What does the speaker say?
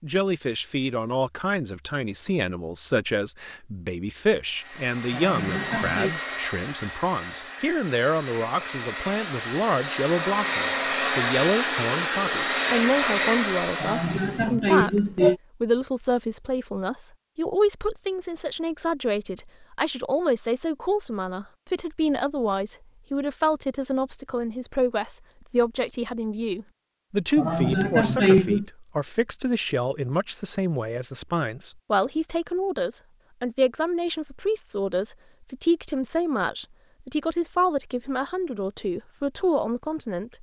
Jellyfish feed on all kinds of tiny sea animals such as baby fish and the young of crabs, shrimps, and prawns. Here and there on the rocks is a plant with large yellow blossoms, the yellow horned poppy. I know how fond you are of that. In fact, with a little surface playfulness, you always put things in such an exaggerated, I should almost say so coarse a manner. If it had been otherwise, he would have felt it as an obstacle in his progress to the object he had in view. The tube feet, or sucker feet, are fixed to the shell in much the same way as the spines. Well, he's taken orders, and the examination for priest's orders fatigued him so much that he got his father to give him 100 or 2 for a tour on the continent.